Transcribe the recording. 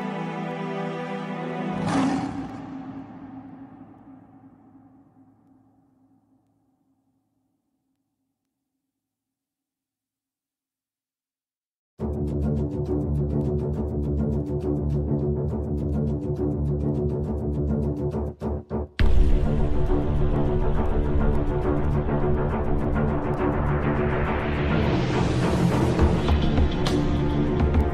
(no speech)